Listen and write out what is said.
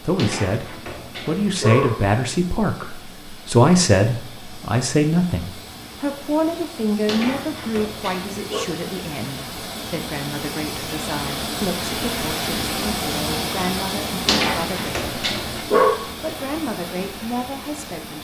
So he said, "What do you say to Battersea Park?" So I said, "I say nothing." Her poor little finger never grew quite as it should at the end, said Grandmother Great to the side. Looks at the portraits of her grandmother and grandfather Great. But Grandmother Great never has spoken